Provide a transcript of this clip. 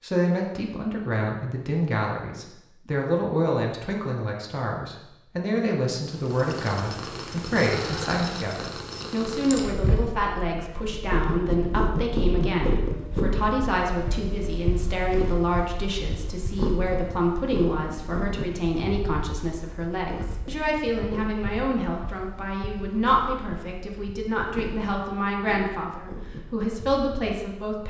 So they met deep underground in the dim galleries, their little oil lamps twinkling like stars, and there they listened to the word of God, and prayed and sang together. No sooner were the little fat legs pushed down than up they came again, for Totty's eyes were too busy in staring at the large dishes to see where the plum pudding was for her to retain any consciousness of her legs. "The pleasure I feel in having my own health drunk by you would not be perfect if we did not drink the health of my grandfather, who has filled the place of both